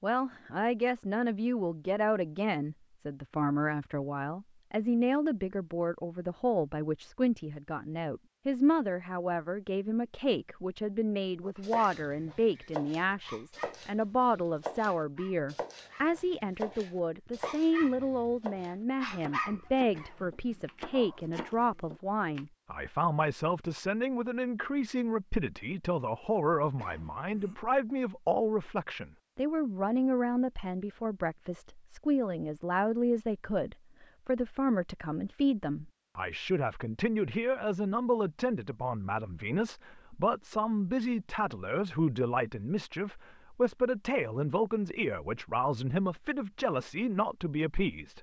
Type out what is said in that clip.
"Well, I guess none of you will get out again," said the farmer after a while, as he nailed a bigger board over the hole by which Squinty had gotten out. His mother, however, gave him a cake which had been made with water and baked in the ashes, and a bottle of sour beer. As he entered the wood the same little old man met him and begged for a piece of cake and a drop of wine. I found myself descending with an increasing rapidity till the horror of my mind deprived me of all reflection. They were running around the pen before breakfast, squealing as loudly as they could, for the farmer to come and feed them. I should have continued here as an humble attendant upon Madam Venus, but some busy tattlers, who delight in mischief, whispered a tale in Vulcan's ear which roused in him a fit of jealousy not to be appeased.